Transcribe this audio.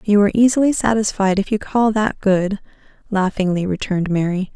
"You were easily satisfied if you call that good," laughingly returned Mary.